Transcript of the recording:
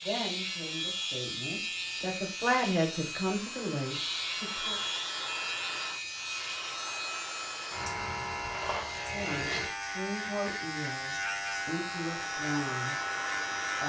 Then came the statement that the Flatheads had come to the lake to turn Steamboat Eel into a swan.